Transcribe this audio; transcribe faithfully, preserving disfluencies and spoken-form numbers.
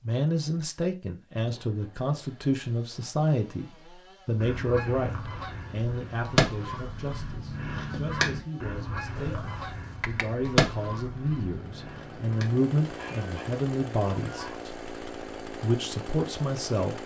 Man is mistaken as to the constitution of society, the nature of right, and the application of justice; just as he was mistaken regarding the cause of meteors, and the movement of the heavenly bodies. Which supports myself